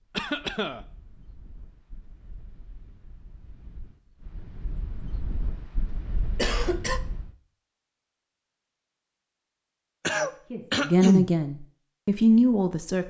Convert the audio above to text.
Again and again. If you knew all the